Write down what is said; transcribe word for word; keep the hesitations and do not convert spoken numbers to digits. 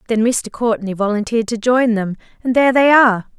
Then Mister Courtenay volunteered to join them, and there they are.